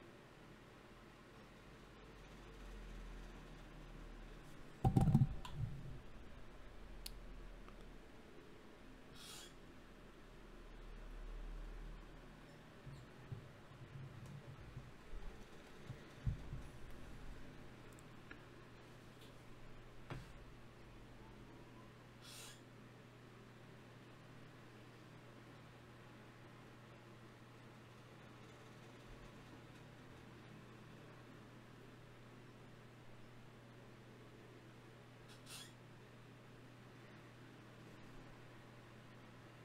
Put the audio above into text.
(no speech)